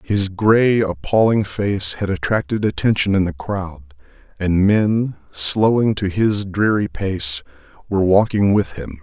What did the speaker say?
His gray, appalling face had attracted attention in the crowd, and men, slowing to his dreary pace, were walking with him,